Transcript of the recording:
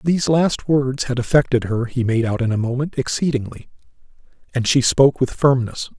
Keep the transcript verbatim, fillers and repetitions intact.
These last words had affected her, he made out in a moment, exceedingly, and she spoke with firmness.